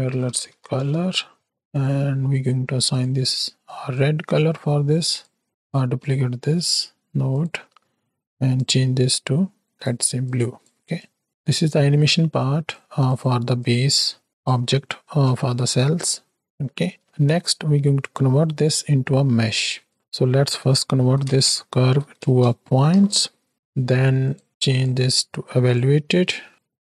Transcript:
let's say color, and we're going to assign this red color for this. Duplicate this node and change this to, let's say, blue. Okay, this is the animation part for the base object for the cells. Okay, next we're going to convert this into a mesh. So let's first convert this curve to a points, then change this to evaluated,